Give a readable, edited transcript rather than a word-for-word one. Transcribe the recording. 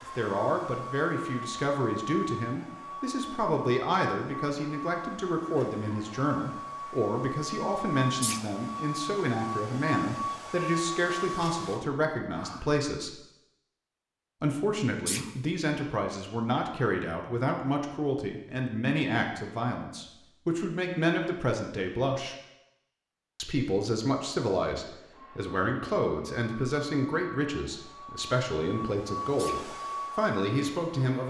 There are but very few discoveries due to him. This is probably either because he neglected to record them in his journal, or because he often mentions them in so inaccurate a manner that it is scarcely possible to recognize the places. Unfortunately, these enterprises were not carried out without much cruelty and many acts of violence, which would make men of the present day blush. Peoples as much civilized as wearing clothes and possessing great riches, especially in plates of gold. Finally, he spoke to him of